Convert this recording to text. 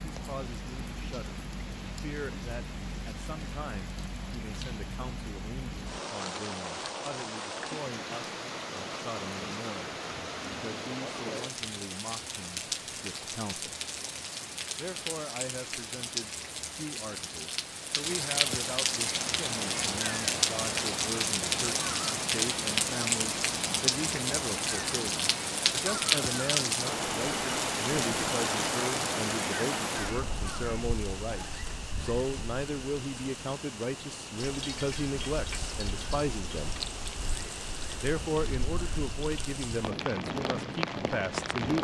causes me to shudder, fear that at some time he may send a council of angels upon Gomorrah, utterly destroying us like Sodom and Gomorrah, because we so wantonly mocked him with counsel. Therefore I have presented 2 articles, for we have without this so many commands of God to observe in the church, state, and family, that we can never fulfill them. Just as a man is not righteous merely because he serves and is devoted to works and ceremonial rites, so neither will he be accounted righteous merely because he neglects and despises them. Therefore, in order to avoid giving them offense, we must keep fast to